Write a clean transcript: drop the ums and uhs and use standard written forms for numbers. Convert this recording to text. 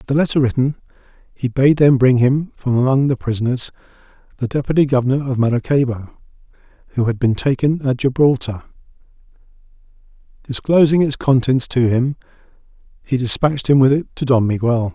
The letter written, he bade them bring him from among the prisoners the deputy governor of Maracaibo, who had been taken at Gibraltar. Disclosing its contents to him, he dispatched him with it to Don Miguel.